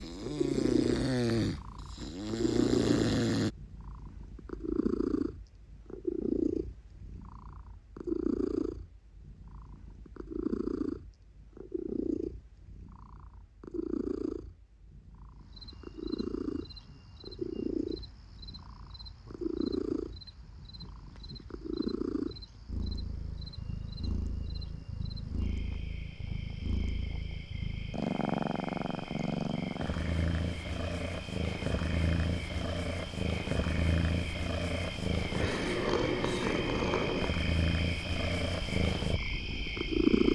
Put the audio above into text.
(no speech)